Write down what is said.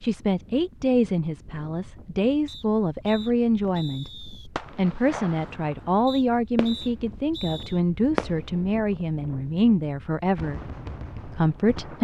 She spent 8 days in his palace, days full of every enjoyment, and Percinet tried all the arguments he could think of to induce her to marry him and remain there forever. Comfort